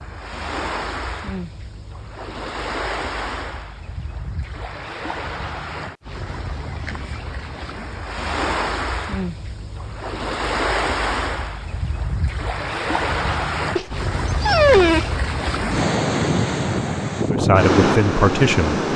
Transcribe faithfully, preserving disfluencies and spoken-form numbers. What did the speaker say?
Hmm. Hmm. Other side of the thin partition.